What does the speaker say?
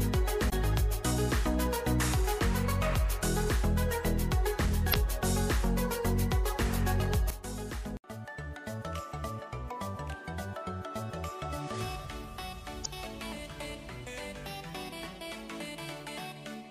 (no speech)